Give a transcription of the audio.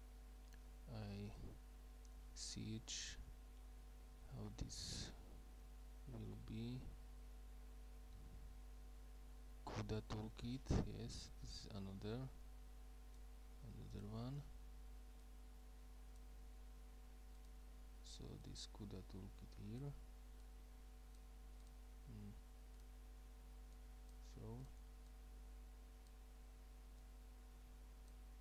I see it how this will be. CUDA toolkit, yes, this is another one. So this CUDA toolkit here. So